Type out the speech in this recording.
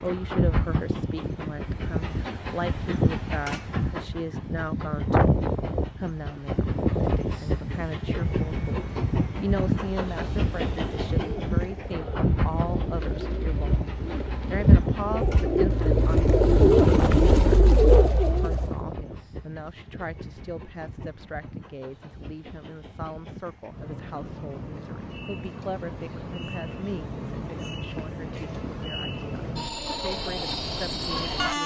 Oh, you should have heard her speak and like people of God, because she has now gone to come down there at Dixon, but kind of cheerful. But seeing Dr. Frederick is just very safe from all others if you're lonely. They're not going to pause the incident until the person saw him. And now she tried to steal past his abstracted gaze and to leave him in the solemn circle of his household misery. It would be clever if they could come past me, said Naomi, showing her teeth with their idea. Safe rate of 17 and she